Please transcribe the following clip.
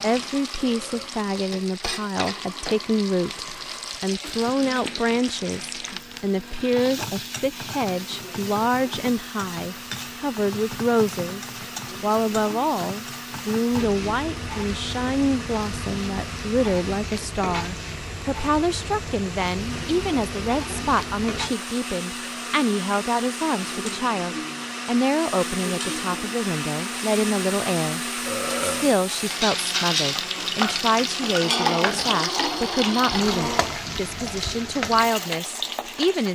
Every piece of faggot in the pile had taken root and thrown out branches, and appeared a thick hedge, large and high, covered with roses, while above all bloomed a white and shining blossom that glittered like a star. Her pallor struck him then, even as the red spot on her cheek deepened, and he held out his arms for the child. A narrow opening at the top of the window let in a little air. Still she felt smothered, and tried to raise the lower sash, but could not move it. Disposition to wildness, even